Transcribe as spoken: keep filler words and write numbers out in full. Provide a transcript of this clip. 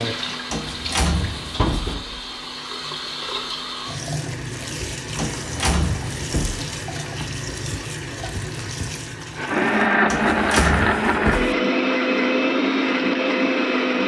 (no speech)